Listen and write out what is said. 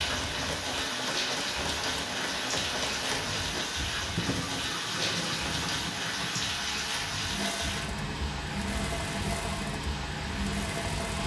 (no speech)